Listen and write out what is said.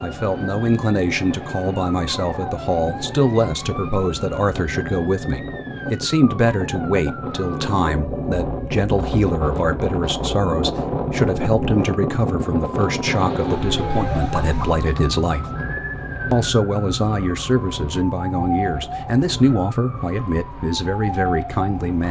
I felt no inclination to call by myself at the hall, still less to propose that Arthur should go with me. It seemed better to wait till time, that gentle healer of our bitterest sorrows, should have helped him to recover from the first shock of the disappointment that had blighted his life. All so well as I your services in bygone years, and this new offer, I admit, is very, very kindly meant.